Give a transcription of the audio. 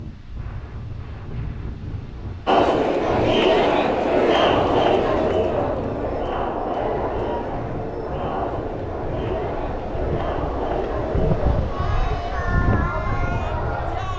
(no speech)